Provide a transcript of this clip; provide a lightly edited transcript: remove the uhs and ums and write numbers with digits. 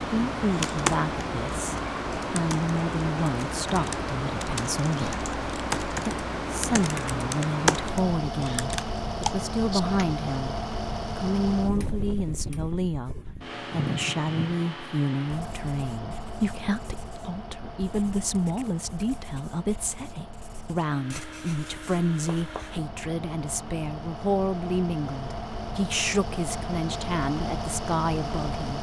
Even looking back at this, I more than once stopped to let it pass over. But somehow, when I went forward again, it was still behind him, coming mournfully and slowly up, like a shadowy funeral train. You can't alter even the smallest detail of its setting. Round each frenzy, hatred, and despair were horribly mingled. He shook his clenched hand at the sky above him,